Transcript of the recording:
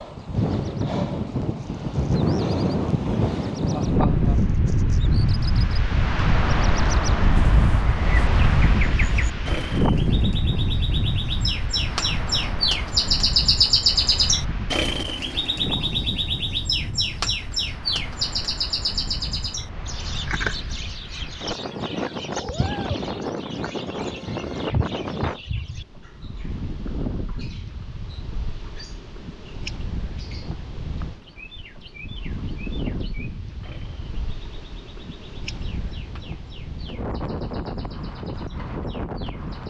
(no speech)